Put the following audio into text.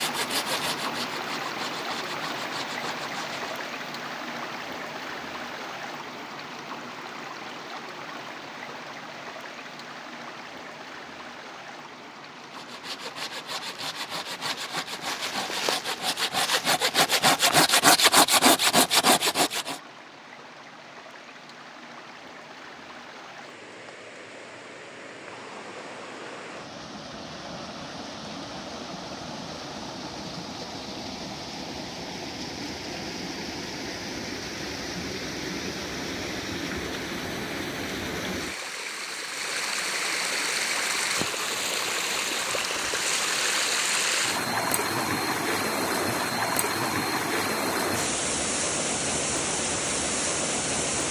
(no speech)